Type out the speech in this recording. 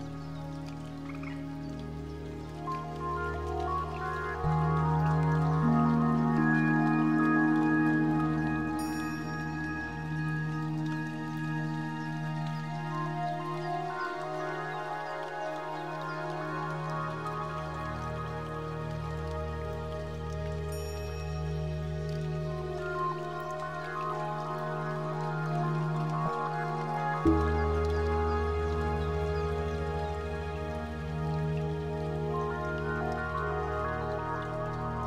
(no speech)